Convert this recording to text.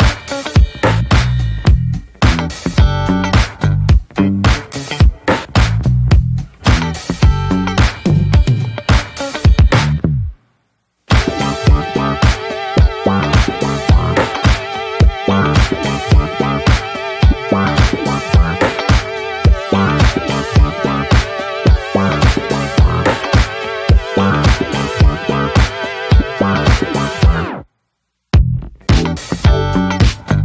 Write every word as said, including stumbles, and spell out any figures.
(no speech)